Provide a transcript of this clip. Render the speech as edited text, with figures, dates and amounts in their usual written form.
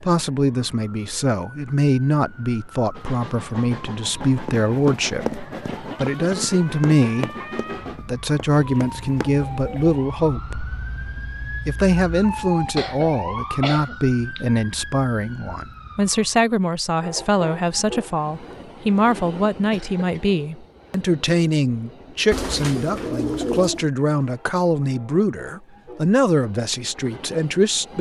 Possibly this may be so. It may not be thought proper for me to dispute their lordship, but it does seem to me that such arguments can give but little hope. If they have influence at all, it cannot be an inspiring one. When Sir Sagramore saw his fellow have such a fall, he marveled what knight he might be. Entertaining chicks and ducklings clustered round a colony brooder, another of Vesey Street's interests